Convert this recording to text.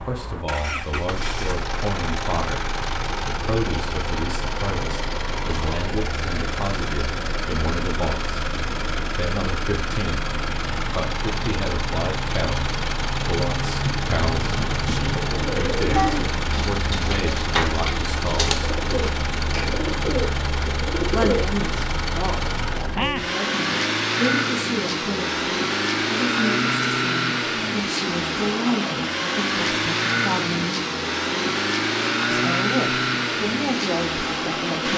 First of all, the large-scale corn and fodder, the produce of the recent harvest, was landed and deposited in one of the vaults. Then on the 15th, about 50 head of live cattle, bullocks, cows, sheep, and pigs, were conveyed to their rocky stalls. London stall. Lady Priscilla told everything that was to see, and she was delighted at the prospect of travelling. So look, the military, definite